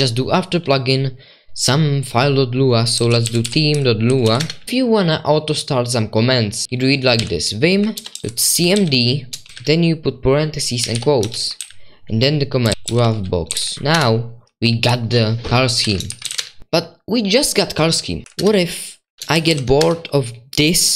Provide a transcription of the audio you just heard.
just do after plugin some file.lua. So let's do theme.lua. If you wanna auto start some commands, you do it like this: vim.cmd, then you put parentheses and quotes, and then the command graphbox. Now we got the color scheme, but we just got color scheme. What if I get bored of this